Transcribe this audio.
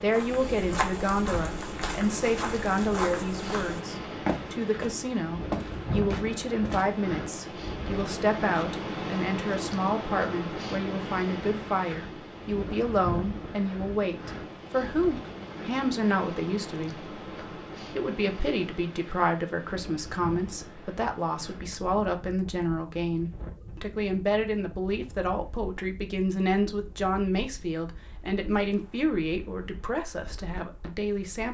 There you will get into the gondola, and say to the gondolier these words: 'To the Casino.' You will reach it in 5 minutes. You will step out, and enter a small apartment where you will find a good fire. You will be alone, and you will wait." "For whom?" "Hams are not what they used to be. It would be a pity to be deprived of our Christmas comments, but that loss would be swallowed up in the general gain." "Practically embedded in the belief that all poetry begins and ends with John Masefield, and it might infuriate or depress us to have a daily sample